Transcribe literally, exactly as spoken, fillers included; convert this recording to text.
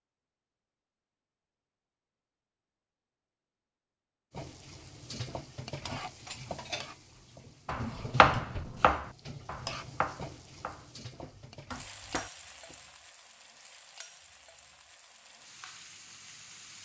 (no speech)